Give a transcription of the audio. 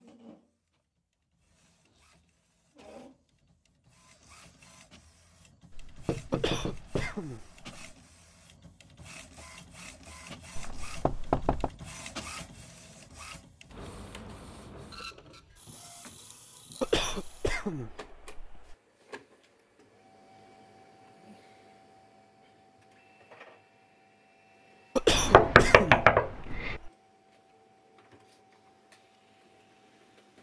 (no speech)